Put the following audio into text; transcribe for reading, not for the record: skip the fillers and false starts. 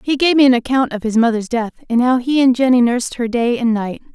He gave me an account of his mother's death and how he and Jenny nursed her day and night.